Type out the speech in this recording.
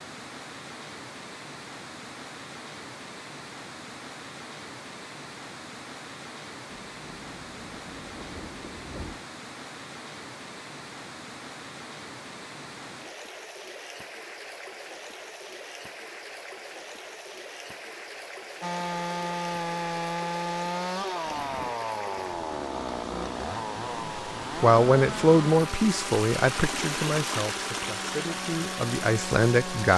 While when it flowed more peacefully, I pictured to myself the placidity of the Icelandic god.